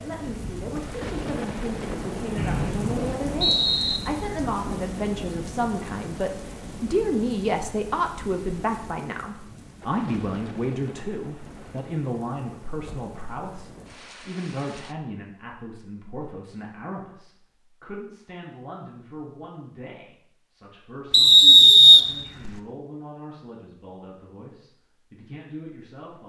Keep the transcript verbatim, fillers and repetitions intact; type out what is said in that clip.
I sent them off on adventures of some kind, but dear me, yes, they ought to have been back by now. I'd be willing to wager, too, that in the line of personal prowess, even D'Artagnan and Athos and Porthos and Aramis couldn't stand London for one day. Such verse on sweet and roll them on our sledges, bawled out the voice. If you can't do it yourself,